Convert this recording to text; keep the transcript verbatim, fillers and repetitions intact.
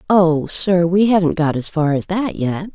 Oh, sir, we haven't got as far as that yet.